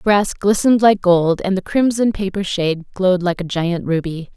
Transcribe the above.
Brass glistened like gold, and the crimson paper shade glowed like a giant ruby.